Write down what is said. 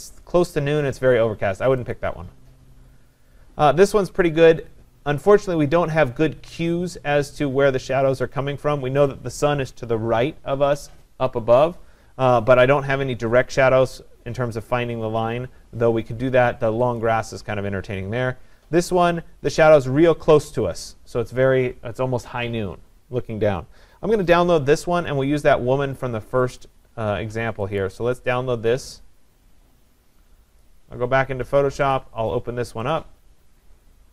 close to noon. It's very overcast. I wouldn't pick that one. This one's pretty good. Unfortunately, we don't have good cues as to where the shadows are coming from. We know that the sun is to the right of us up above, but I don't have any direct shadows in terms of finding the line, though we could do that. The long grass is kind of entertaining there. This one, the shadow's real close to us, so it's almost high noon looking down. I'm going to download this one, and we'll use that woman from the first example here. So let's download this. I'll go back into Photoshop. I'll open this one up.